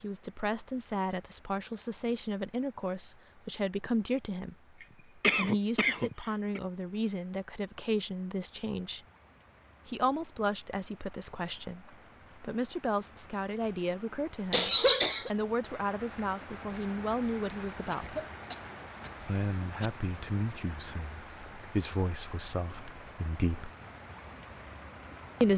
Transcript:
He was depressed and sad at this partial cessation of an intercourse which had become dear to him, and he used to sit pondering over the reason that could have occasioned this change. He almost blushed as he put this question, but Mr. Bell's scouted idea recurred to him, and the words were out of his mouth before he well knew what he was about. "I am happy to meet you, sir." His voice was soft and deep.